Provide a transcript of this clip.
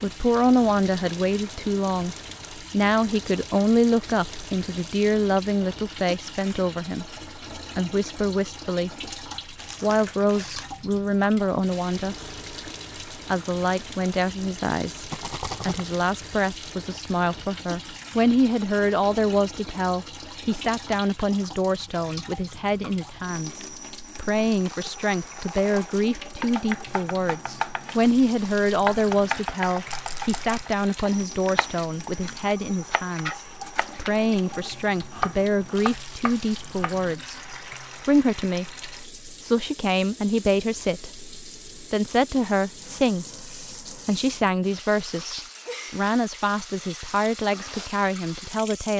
But poor Onawandah had waited too long. Now he could only look up into the dear loving little face bent over him, and whisper wistfully, "Wild Rose will remember Onawandah," as the light went out of his eyes, and his last breath was a smile for her. When he had heard all there was to tell, he sat down upon his doorstone with his head in his hands, praying for strength to bear a grief too deep for words. When he had heard all there was to tell, he sat down upon his doorstone with his head in his hands, praying for strength to bear a grief too deep for words. "Bring her to me." So she came, and he bade her sit, then said to her, "Sing." And she sang these verses, ran as fast as his tired legs could carry him to tell the tale